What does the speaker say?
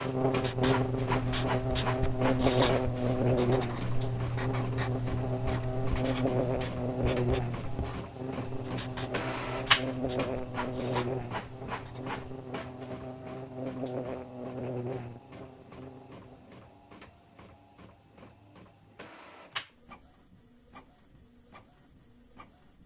(no speech)